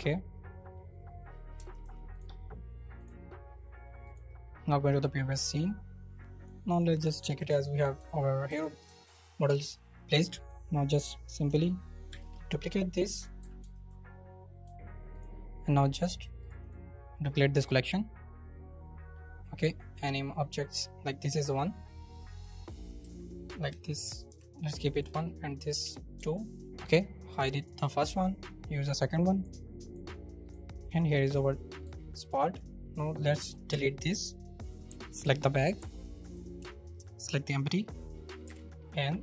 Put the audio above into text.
Okay. Now going to the previous scene. Now let's just check it as we have our hero models placed. Now just simply duplicate this, and now just duplicate this collection. Okay, anim objects, like this is the one, like this, let's keep it 1 and this 2. Okay, hide it the first one, use the second one, and here is our spot. Now let's delete this, select the bag, select the empty, and